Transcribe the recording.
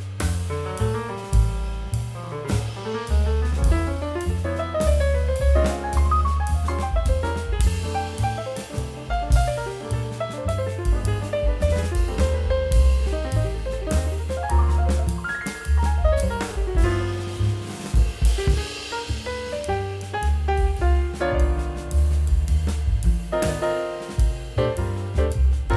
(no speech)